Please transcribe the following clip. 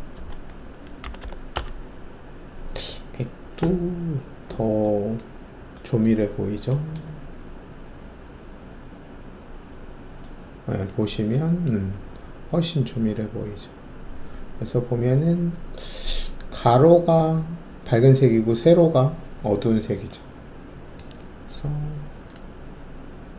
백도 더 조밀해 보이죠? 네, 보시면 훨씬 조밀해 보이죠. 그래서 보면은 가로가 밝은 색이고 세로가 어두운 색이죠. 그래서